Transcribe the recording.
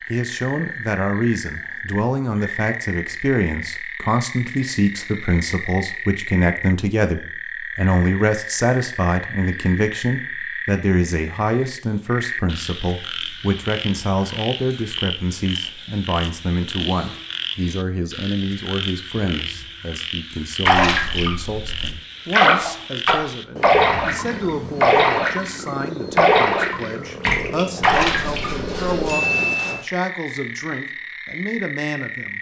He has shown that our reason, dwelling on the facts of experience, constantly seeks the principles which connect them together, and only rests satisfied in the conviction that there is a highest and first principle which reconciles all their discrepancies and binds them into one. These are his enemies or his friends, as he conciliates or insults them. Once, as president, he said to a boy who had just signed the temperance pledge, "Us, they helped him throw off the shackles of drink and made a man of him."